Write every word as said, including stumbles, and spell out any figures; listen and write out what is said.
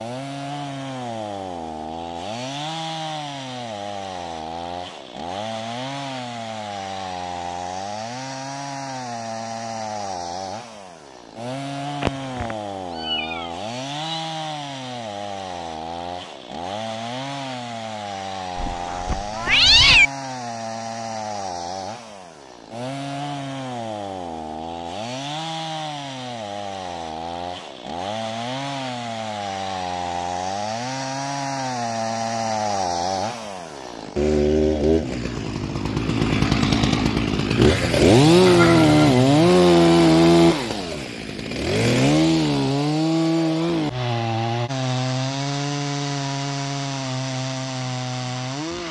(no speech)